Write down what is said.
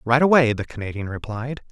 Right away, the Canadian replied.